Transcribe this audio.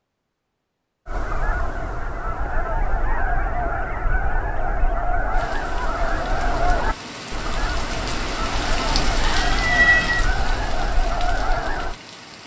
(no speech)